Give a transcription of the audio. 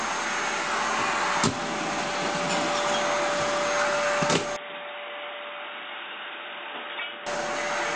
(no speech)